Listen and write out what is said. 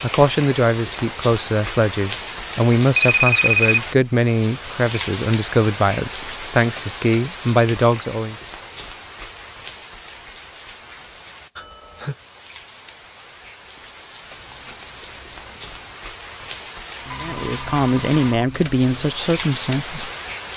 I caution the drivers to keep close to their sledges, and we must have passed over a good many crevices undiscovered by us, thanks to ski and by the dogs owing. As calm as any man could be in such circumstances.